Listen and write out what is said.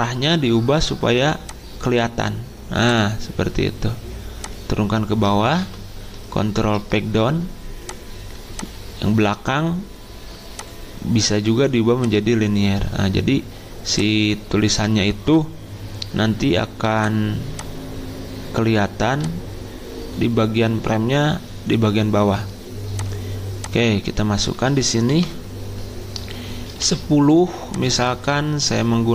arahnya diubah supaya kelihatan. Nah, seperti itu. Turunkan ke bawah, Ctrl Pack Down. Yang belakang bisa juga diubah menjadi linear. Nah, jadi si tulisannya itu nanti akan kelihatan di bagian frame-nya di bagian bawah. Oke, kita masukkan di sini 10, misalkan saya menggunakan